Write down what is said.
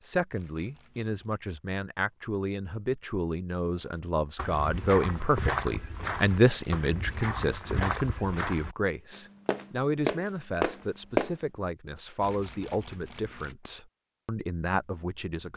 Secondly, inasmuch as man actually and habitually knows and loves God, though imperfectly, and this image consists in the conformity of grace. Now it is manifest that specific likeness follows the ultimate difference in that of which it is a